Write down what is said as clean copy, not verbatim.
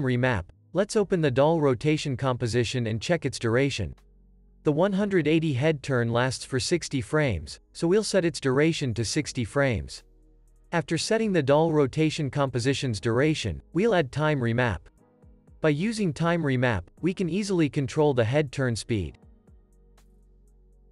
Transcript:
remap. Let's open the doll rotation composition and check its duration. The 180 head turn lasts for 60 frames, so we'll set its duration to 60 frames. After setting the doll rotation composition's duration, we'll add time remap. By using time remap, we can easily control the head turn speed.